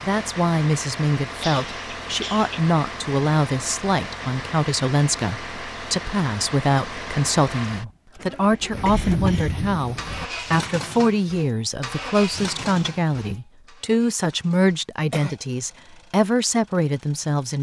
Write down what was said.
That's why Mrs. Mingott felt she ought not to allow this slight on Countess Olenska to pass without consulting you. That Archer often wondered how, after 40 years of the closest conjugality, two such merged identities ever separated themselves in